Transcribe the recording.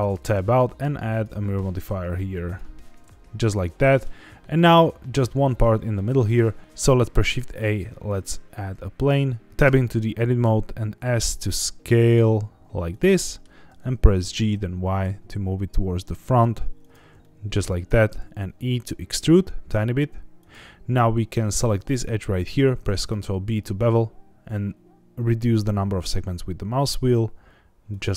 I'll tab out and add a mirror modifier here, just like that. And now just one part in the middle here. So let's press Shift A, let's add a plane, tab into the edit mode and S to scale like this, and press G then Y to move it towards the front, just like that, and E to extrude tiny bit. Now we can select this edge right here, press Ctrl B to bevel and reduce the number of segments with the mouse wheel, just